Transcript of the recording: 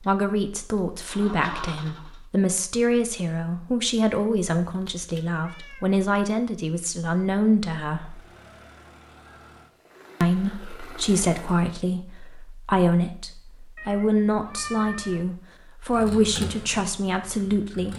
Marguerite's thoughts flew back to him, the mysterious hero whom she had always unconsciously loved when his identity was still unknown to her. "Fine," she said quietly. "I own it. I will not lie to you, for I wish you to trust me absolutely.